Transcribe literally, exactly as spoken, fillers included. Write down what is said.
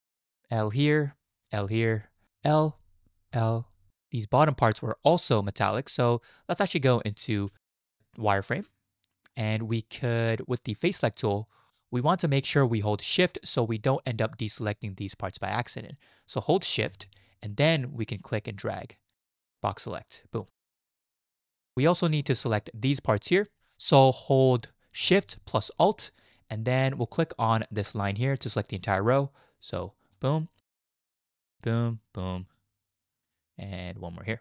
L here, L here, L, L. These bottom parts were also metallic, so let's actually go into wireframe. And we could, with the face select tool, we want to make sure we hold shift so we don't end up deselecting these parts by accident. So hold shift, and then we can click and drag. Box select, boom. We also need to select these parts here. So hold shift plus alt, and then we'll click on this line here to select the entire row. So boom, boom, boom, and one more here.